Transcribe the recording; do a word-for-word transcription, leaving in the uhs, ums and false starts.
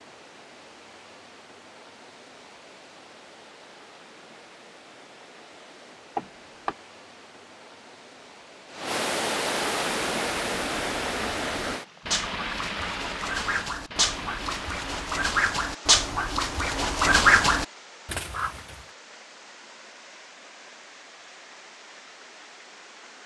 (no speech)